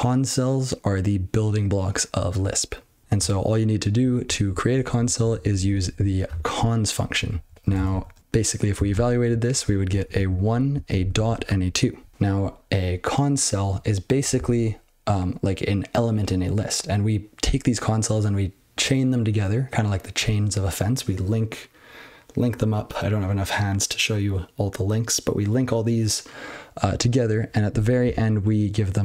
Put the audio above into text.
Con cells are the building blocks of Lisp. And so all you need to do to create a con cell is use the cons function. Now, basically, if we evaluated this, we would get a 1, a dot, and a 2. Now, a con cell is basically like an element in a list. And we take these con cells and we chain them together, kind of like the chains of a fence. We link them up. I don't have enough hands to show you all the links, but we link all these together. And at the very end, we give them